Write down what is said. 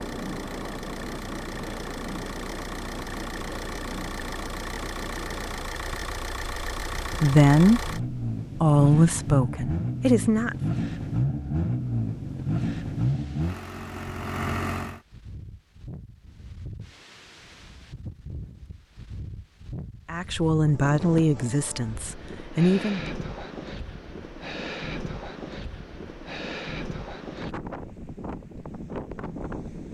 Then all was spoken. It is not. Actual and bodily existence, and even